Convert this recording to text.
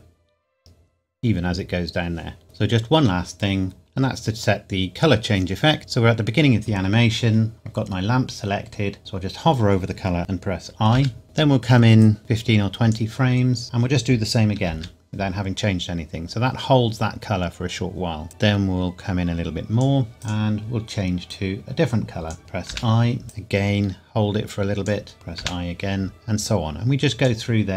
even as it goes down there. So just one last thing, and that's to set the color change effect. So we're at the beginning of the animation. I've got my lamp selected, so I'll just hover over the color and press I. Then we'll come in 15 or 20 frames, and we'll just do the same again without having changed anything. So that holds that color for a short while. Then we'll come in a little bit more and we'll change to a different color. Press I again, hold it for a little bit, press I again, and so on. And we just go through there